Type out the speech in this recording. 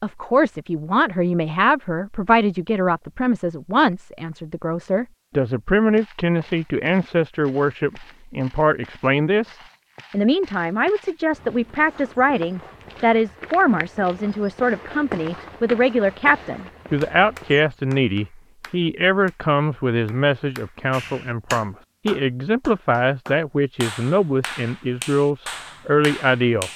"Of course, if you want her, you may have her, provided you get her off the premises at once," answered the grocer. Does a primitive tendency to ancestor worship in part explain this? In the meantime, I would suggest that we practice riding, that is, form ourselves into a sort of company with a regular captain. To the outcast and needy, he ever comes with his message of counsel and promise. He exemplifies that which is noblest in Israel's early ideal.